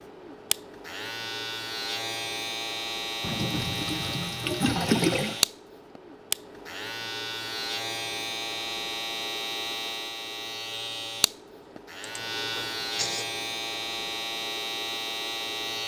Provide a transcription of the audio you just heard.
(no speech)